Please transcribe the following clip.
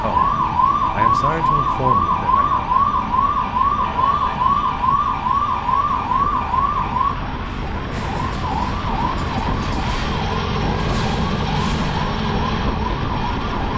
Oh, I am sorry to inform you that my